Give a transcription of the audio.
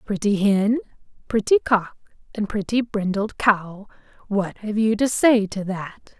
Pretty hen, pretty cock, and pretty brindled cow, what have you to say to that?"